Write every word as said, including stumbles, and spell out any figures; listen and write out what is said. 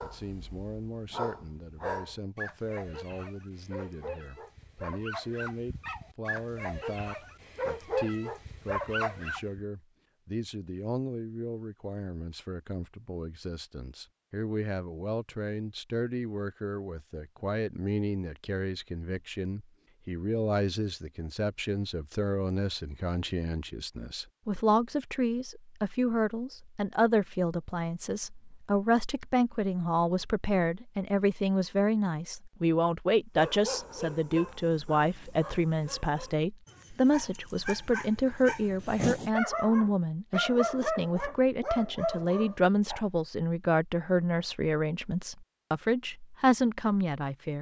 It seems more and more certain that a very simple fare is all that is needed here. Plenty of seal meat, flour, and fat, tea, cocoa, and sugar. These are the only real requirements for a comfortable existence. Here we have a well-trained, sturdy worker with a quiet meaning that carries conviction. He realizes the conceptions of thoroughness and conscientiousness. With logs of trees, a few hurdles, and other field appliances, a rustic banqueting hall was prepared, and everything was very nice. "We won't wait, Duchess," said the Duke to his wife at three minutes past eight. The message was whispered into her ear by her aunt's own woman, as she was listening with great attention to Lady Drummond's troubles in regard to her nursery arrangements. "Suffrage hasn't come yet, I fear.